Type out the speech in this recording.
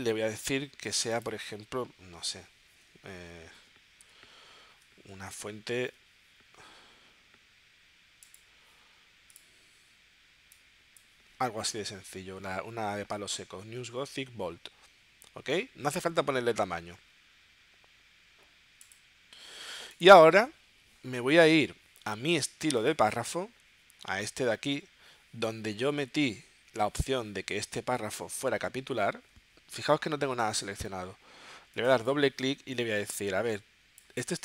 le voy a decir que sea, por ejemplo, no sé, una fuente algo así de sencillo, una de palo seco, News Gothic Bold, ¿ok? No hace falta ponerle tamaño. Y ahora me voy a ir a mi estilo de párrafo, a este de aquí, donde yo metí la opción de que este párrafo fuera capitular. Fijaos que no tengo nada seleccionado. Le voy a dar doble clic y le voy a decir, a ver, este